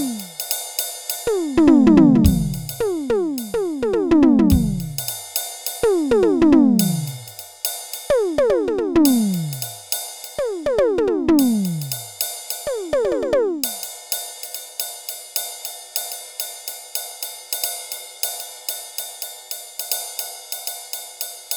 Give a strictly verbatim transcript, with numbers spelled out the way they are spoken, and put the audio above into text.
(no speech)